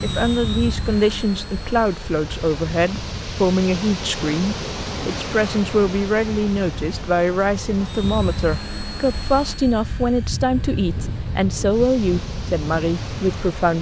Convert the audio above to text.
If under these conditions the cloud floats overhead, forming a heat screen, its presence will be readily noticed by a rise in the thermometer. Cook fast enough when it's time to eat, and so will you, said Marie with profound